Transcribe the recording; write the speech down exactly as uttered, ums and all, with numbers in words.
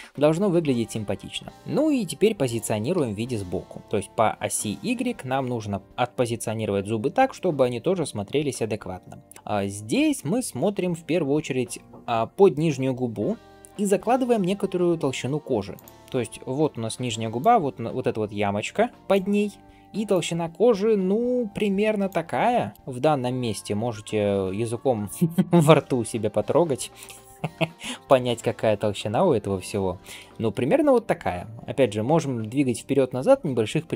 Должно выглядеть симпатично. Ну и теперь позиционируем в виде сбоку. То есть по оси Y нам нужно отпозиционировать зубы так, чтобы они тоже смотрелись адекватно. А здесь мы смотрим в первую очередь а, под нижнюю губу и закладываем некоторую толщину кожи. То есть вот у нас нижняя губа, вот, вот эта вот ямочка под ней. И толщина кожи, ну, примерно такая. В данном месте можете языком во рту себе потрогать, понять, какая толщина у этого всего. Ну, примерно вот такая. Опять же, можем двигать вперед-назад в небольших